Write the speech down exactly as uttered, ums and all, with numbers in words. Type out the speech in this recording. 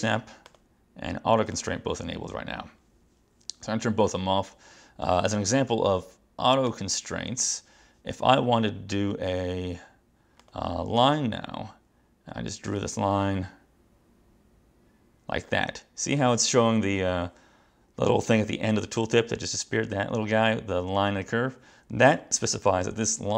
snap and auto constraint both enabled right now. So I'm going to turn both of them off. Uh, as an example of auto constraints, if I wanted to do a uh, line now, I just drew this line like that. See how it's showing the uh, little thing at the end of the tooltip that just disappeared, that little guy, the line and the curve? That specifies that this line